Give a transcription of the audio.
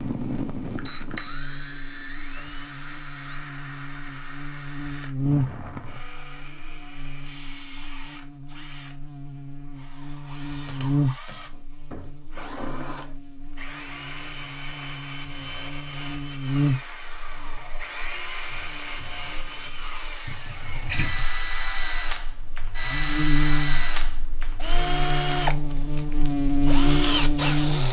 (no speech)